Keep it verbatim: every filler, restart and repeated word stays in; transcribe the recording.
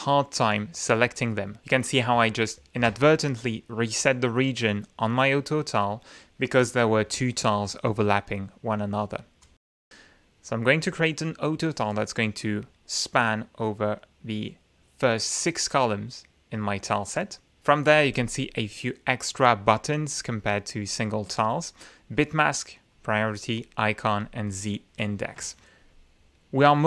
hard time selecting them. You can see how I just inadvertently reset the region on my auto tile because there were two tiles overlapping one another. So I'm going to create an auto tile that's going to span over the first six columns in my tile set. From there, you can see a few extra buttons compared to single tiles: bit mask, priority, icon, and Z index. We are